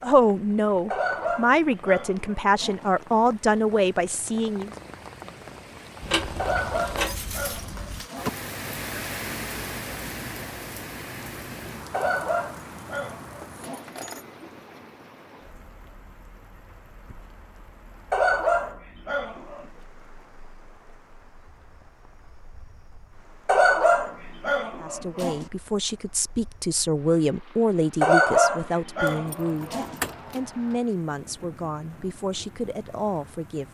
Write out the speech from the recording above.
Oh no, my regret and compassion are all done away by seeing you. Passed away before she could speak to Sir William or Lady Lucas without being rude, and many months were gone before she could at all forgive